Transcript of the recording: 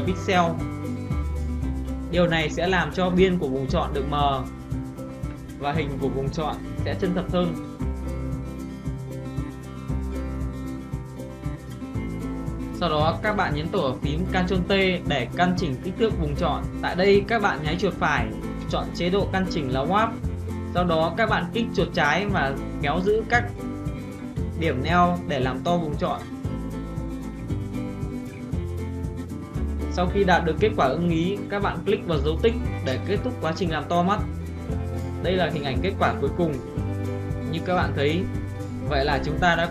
pixel. Điều này sẽ làm cho biên của vùng chọn được mờ và hình của vùng chọn sẽ chân thật hơn. Sau đó các bạn nhấn tổ hợp phím Ctrl T để căn chỉnh kích thước vùng chọn. Tại đây các bạn nháy chuột phải, chọn chế độ căn chỉnh là Warp. Sau đó các bạn kích chuột trái và kéo giữ các điểm neo để làm to vùng chọn. Sau khi đạt được kết quả ưng ý, các bạn click vào dấu tích để kết thúc quá trình làm to mắt. Đây là hình ảnh kết quả cuối cùng. Như các bạn thấy, vậy là chúng ta đã